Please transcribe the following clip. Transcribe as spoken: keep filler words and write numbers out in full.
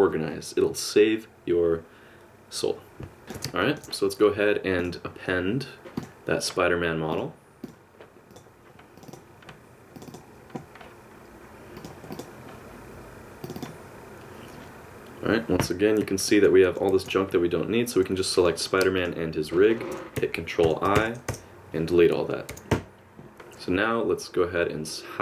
organized. It'll save your soul. Alright, so let's go ahead and append that Spider-Man model. Alright, once again you can see that we have all this junk that we don't need, so we can just select Spider-Man and his rig, hit control I, and delete all that. So now let's go ahead and